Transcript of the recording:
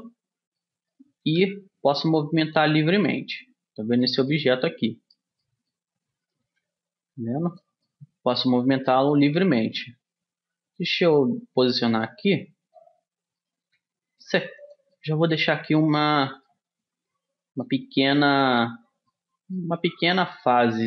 e posso movimentar livremente. Tá vendo esse objeto aqui? Tá vendo? Posso movimentá-lo livremente. Deixa eu posicionar aqui. Já vou deixar aqui uma pequena fase.